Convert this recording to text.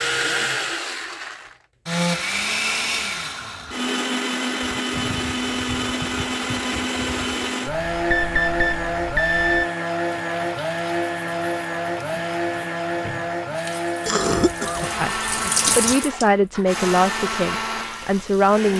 But we decided to make a last attempt, and surrounding